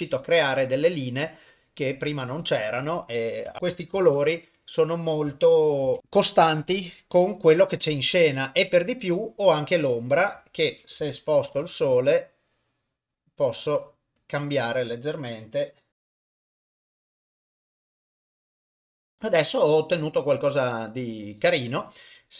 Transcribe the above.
a creare delle linee che prima non c'erano, e questi colori sono molto costanti con quello che c'è in scena, e per di più ho anche l'ombra che, se sposto il sole, posso cambiare leggermente. Adesso ho ottenuto qualcosa di carino.